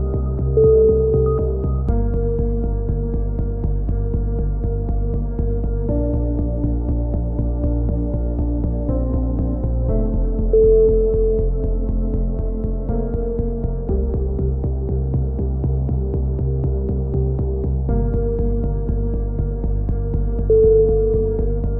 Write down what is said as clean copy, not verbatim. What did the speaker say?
(no speech)